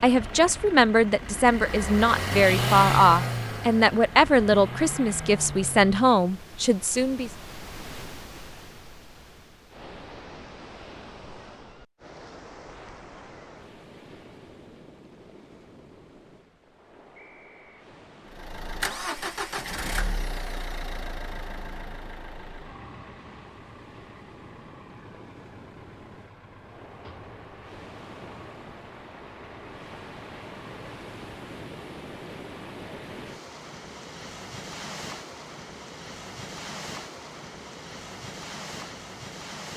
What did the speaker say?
I have just remembered that December is not very far off, and that whatever little Christmas gifts we send home should soon be...